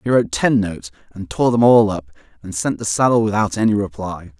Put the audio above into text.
He wrote 10 notes and tore them all up and sent the saddle without any reply.